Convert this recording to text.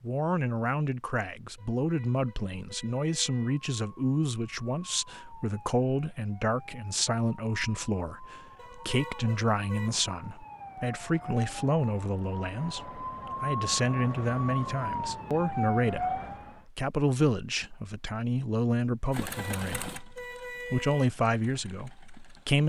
Worn and rounded crags, bloated mudplains, noisome reaches of ooze which once were the cold and dark and silent ocean floor, caked and drying in the sun. I had frequently flown over the lowlands. I had descended into them many times. Or Nareda, capital village of the tiny lowland republic of Nareda, which only 5 years ago came